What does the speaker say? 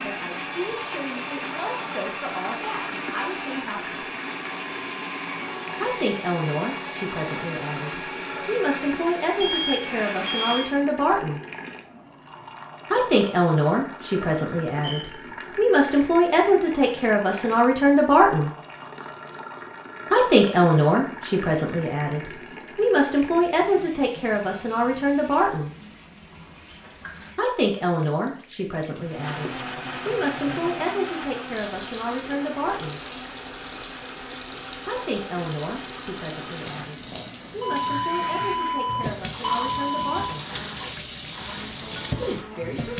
But I do show you it also for all that. I would say about half. I think, Eleanor, she presently added, we must employ Ethel to take care of us in our return to Barton. I think, Eleanor, she presently added, we must employ Edward to take care of us in our return to Barton. I think, Eleanor, she presently added, we must employ Edward to take care of us in our return to Barton. I think, Eleanor, she presently added, we must employ Edward to take care of us in our return to Barton. I think, Eleanor, she presently added, we must employ Edward to take care of us in our return to Barton. That is very good.